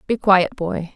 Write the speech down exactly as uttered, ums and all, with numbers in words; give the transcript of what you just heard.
Be quiet, boy.